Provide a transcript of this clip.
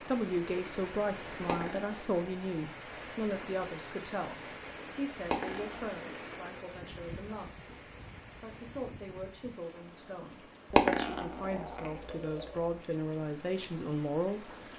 W gave so bright a smile that I saw he knew. None of the others could tell. He said they were pearls, like all that showed them last week, but he thought they were chiseled in the stone. As she confined herself to those broad generalizations on morals,